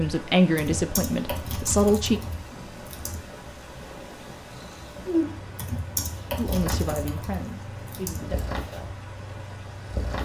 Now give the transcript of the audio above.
of anger and disappointment, the subtle cheek. The only surviving friend.